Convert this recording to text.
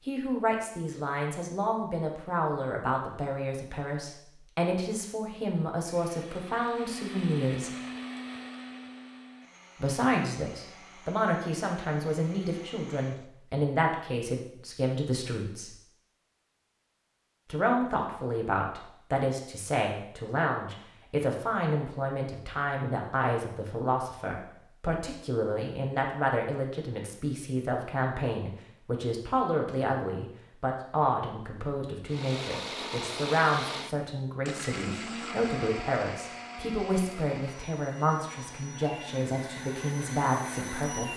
He who writes these lines has long been a prowler about the barriers of Paris, and it is for him a source of profound souvenirs. Besides this, the monarchy sometimes was in need of children, and in that case it skimmed the streets. To roam thoughtfully about, that is to say, to lounge, is a fine employment of time in the eyes of the philosopher, particularly in that rather illegitimate species of campaign, which is tolerably ugly, but odd and composed of two natures, which surrounds certain great cities, notably Paris. People whispered with terror monstrous conjectures as to the king's baths of purple,